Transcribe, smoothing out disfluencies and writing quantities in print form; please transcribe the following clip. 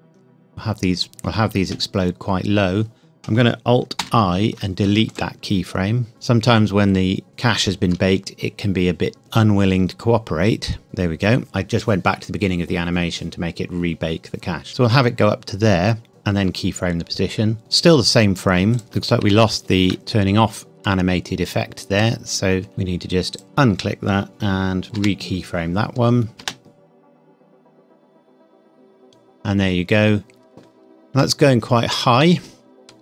I'll have these explode quite low. I'm going to Alt-I and delete that keyframe. Sometimes when the cache has been baked, it can be a bit unwilling to cooperate. There we go. I just went back to the beginning of the animation to make it rebake the cache. So we'll have it go up to there and then keyframe the position. Still the same frame. Looks like we lost the turning off animated effect there. So we need to just unclick that and re-keyframe that one. And there you go. That's going quite high.